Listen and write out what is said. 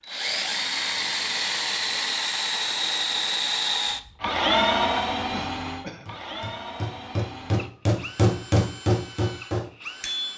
(no speech)